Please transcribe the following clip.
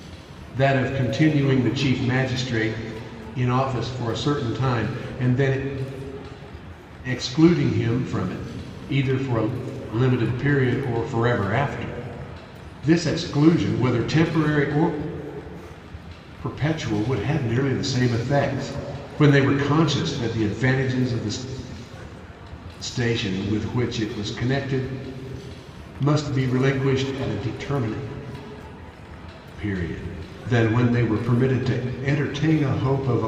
that of continuing the chief magistrate in office for a certain time and then excluding him from it, either for a limited period or forever after. This exclusion, whether temporary or perpetual, would have nearly the same effects when they were conscious that the advantages of the station with which it was connected must be relinquished at a determinate period, than when they were permitted to entertain a hope of